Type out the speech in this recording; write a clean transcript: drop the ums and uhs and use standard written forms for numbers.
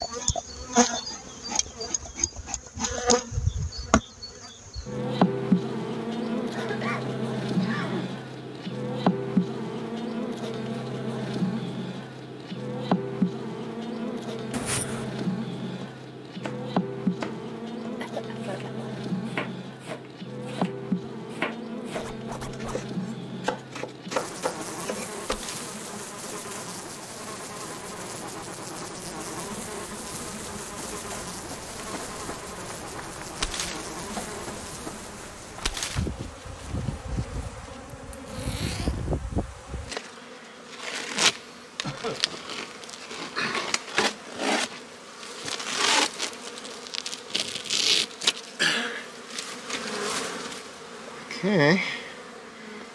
Okay.